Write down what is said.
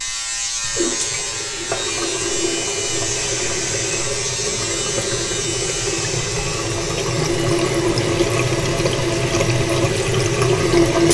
(no speech)